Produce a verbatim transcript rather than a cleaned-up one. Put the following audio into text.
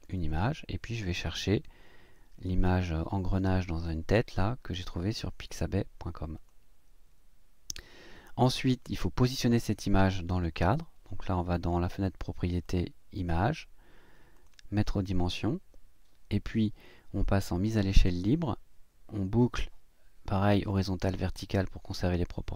une image et puis je vais chercher l'image engrenage dans une tête là que j'ai trouvé sur pixabay point com. Ensuite, il faut positionner cette image dans le cadre. Donc là, on va dans la fenêtre propriété image, mettre aux dimensions, et puis on passe en mise à l'échelle libre, on boucle pareil horizontal vertical pour conserver les proportions.